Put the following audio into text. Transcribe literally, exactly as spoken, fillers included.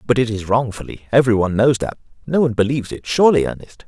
But it is wrongfully. Everyone knows that. No one believes it. Surely, Ernest?